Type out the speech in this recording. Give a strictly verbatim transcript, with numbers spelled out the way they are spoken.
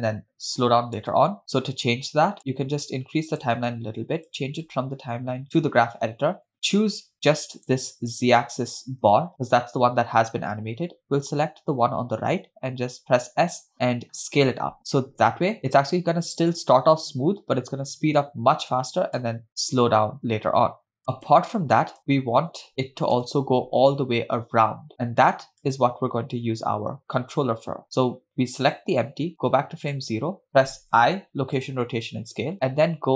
then slow down later on. So to change that, you can just increase the timeline a little bit, change it from the timeline to the graph editor. Choose just this z-axis bar because that's the one that has been animated. We'll select the one on the right and just press S and scale it up. So that way it's actually going to still start off smooth, but it's going to speed up much faster and then slow down later on. Apart from that, we want it to also go all the way around, and that is what we're going to use our controller for. So we select the empty, go back to frame zero, press I, location, rotation, and scale, and then go